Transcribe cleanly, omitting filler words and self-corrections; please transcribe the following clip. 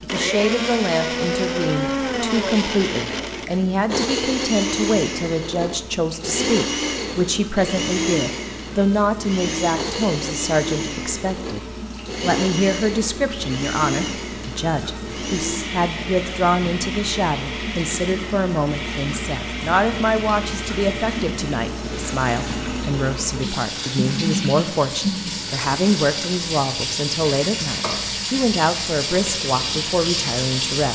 The shade of the lamp intervened too completely, and he had to be content to wait till the judge chose to speak, which he presently did, though not in the exact tones the sergeant expected. "Let me hear her description, Your Honor." The judge, who had withdrawn into the shadow, considered for a moment, then said, "Not if my watch is to be effective tonight," he smiled, and rose to depart. He knew he was more fortunate, for having worked in his law books until late at night, he went out for a brisk walk before retiring to rest.